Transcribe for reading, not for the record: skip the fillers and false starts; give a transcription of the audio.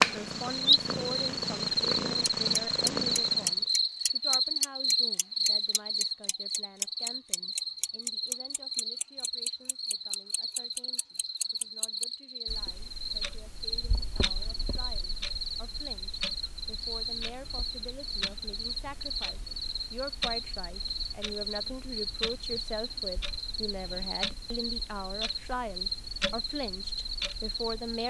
Correspondence poured in from statements, dinner, and music halls to Torpenhow's room that they might discuss their plan of campaign in the event of military operations becoming a certainty. It is not good to realize that they are staying in the hour of trial or flinch before the mere possibility of making sacrifices. You are quite right, and you have nothing to reproach yourself with. You never had in the hour of trial or flinched before the mere